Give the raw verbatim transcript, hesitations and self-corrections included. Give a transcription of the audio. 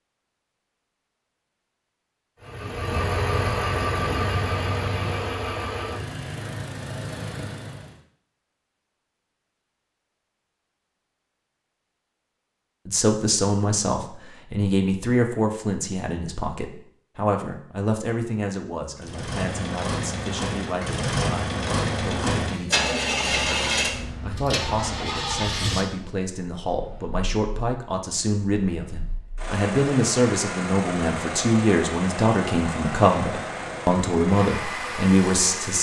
Soak the stone myself, and he gave me three or four flints he had in his pocket. However, I left everything as it was, as my plans had not been sufficiently ripened for I thought it possible that sentry might be placed in the hall, but my short pike ought to soon rid me of him. I had been in the service of the nobleman for two years when his daughter came from the Cabinet, on to her mother, and we were to